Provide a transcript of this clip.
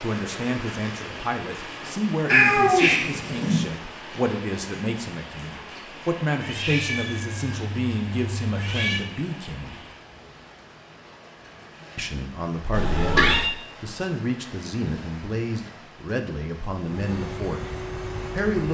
To understand his answer to Pilate, see wherein consists his kingship, what it is that makes him a king, what manifestation of his essential being gives him a claim to be king. On the part of the enemy, the sun reached the zenith and blazed redly upon the men in the fort. Harry looked